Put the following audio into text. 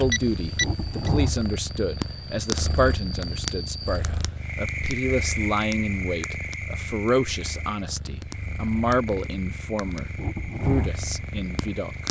duty. The police understood, as the Spartans understood Sparta, a pitiless lying in wait, a ferocious honesty, a marble informer, Brutus in Vidocq.